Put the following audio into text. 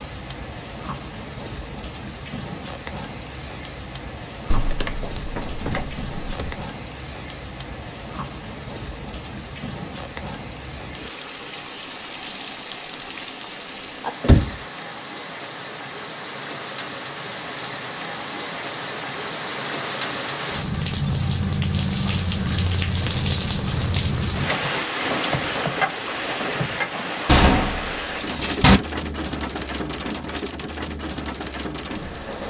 (no speech)